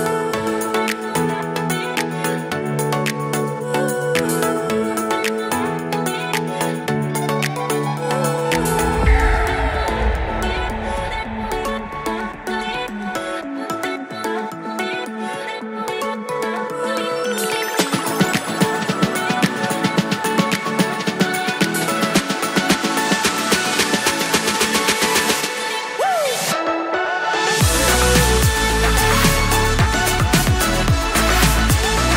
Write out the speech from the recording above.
(no speech)